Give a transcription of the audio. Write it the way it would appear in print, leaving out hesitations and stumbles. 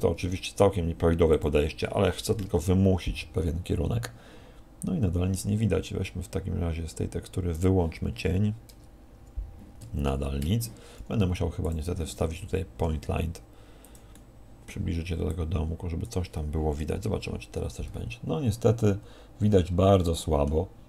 To oczywiście całkiem nieprawidłowe podejście, ale chcę tylko wymusić pewien kierunek. No i nadal nic nie widać. Weźmy w takim razie z tej tekstury, wyłączmy cień. Nadal nic. Będę musiał chyba niestety wstawić tutaj point light. Przybliżyć się do tego domku, żeby coś tam było widać. Zobaczymy, czy teraz też będzie. No niestety widać bardzo słabo.